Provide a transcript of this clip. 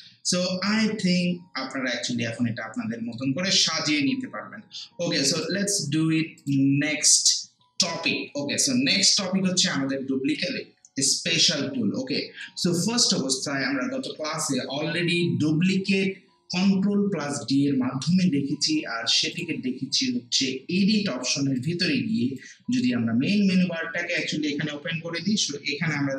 So I think আপনারা actually এখন এটা আপনাদের মতন করে সাজিয়ে নিতে পারবেন। ওকে, so let's do it next topic. Okay, so next topic হচ্ছে আমাদের ডুপ্লিকেট স্পেশাল টুল। ওকে, সো ফার্স্ট অবস্থায় আমরা গত ক্লাসে অলরেডি ডুপ্লিকেট Ctrl+D এর মাধ্যমে দেখেছি, আর সেটিকে দেখেছি হচ্ছে এডিট অপশনের ভিতরে গিয়ে যদি আমরা মেইন মেনু বারটাকে অ্যাকচুয়ালি এখানে ওপেন করে দিই, সো এখানে আমরা